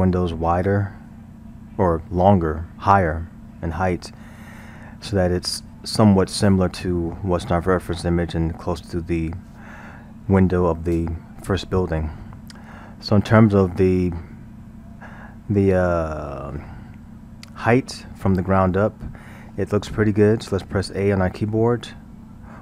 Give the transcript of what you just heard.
windows wider or longer, higher in height, so that it's somewhat similar to what's in our reference image and close to the window of the first building. So in terms of the height from the ground up, it looks pretty good. So let's press A on our keyboard.